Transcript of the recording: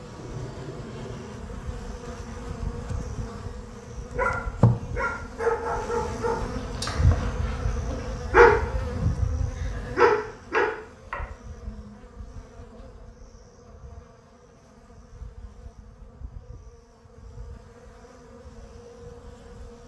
(no speech)